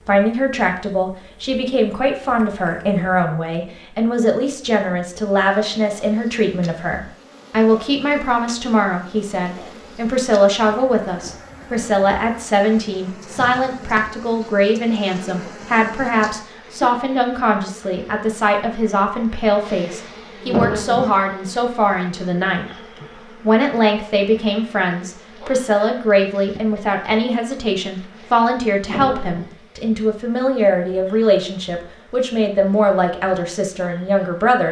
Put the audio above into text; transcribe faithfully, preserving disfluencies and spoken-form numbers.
Finding her tractable, she became quite fond of her in her own way, and was at least generous to lavishness in her treatment of her. "I will keep my promise tomorrow," he said, "and Priscilla shall go with us." Priscilla, at seventeen, silent, practical, grave, and handsome, had perhaps softened unconsciously at the sight of his often pale face. He worked so hard and so far into the night. When at length they became friends, Priscilla, gravely and without any hesitation, volunteered to help him into a familiarity of relationship which made them more like elder sister and younger brother